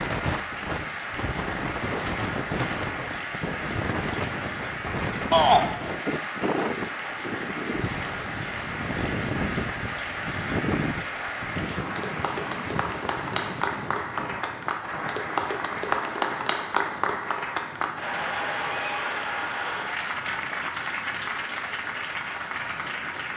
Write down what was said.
(no speech)